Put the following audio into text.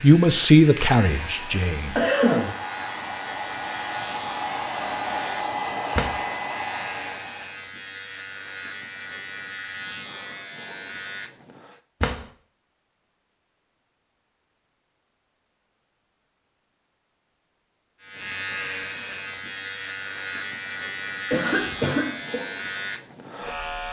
You must see the carriage, Jane.